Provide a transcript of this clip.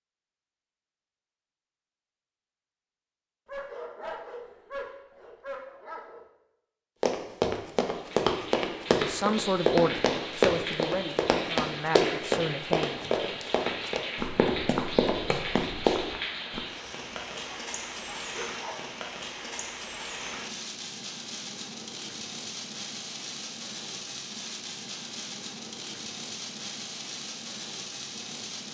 Some sort of order, so as to be ready to take on the matter that soon attained.